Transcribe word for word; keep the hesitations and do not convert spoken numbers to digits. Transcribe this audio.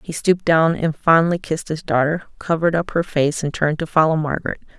He stooped down and fondly kissed his daughter, covered up her face, and turned to follow Margaret,